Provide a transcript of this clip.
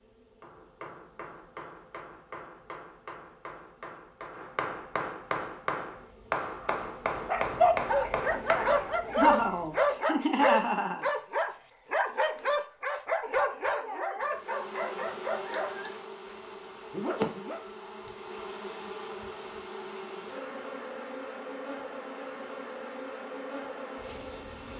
Oh.